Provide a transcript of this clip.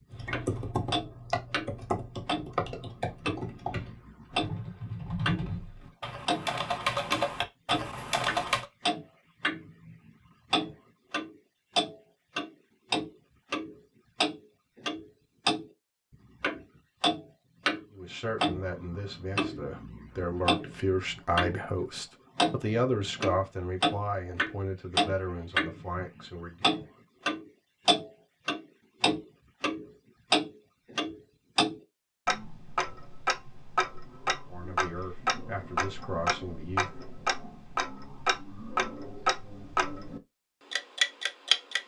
Certain that in this vista there lurked fierce-eyed hosts, but the others scoffed in reply and pointed to the veterans on the flanks who were gaining. Born of the earth after this crossing the youth.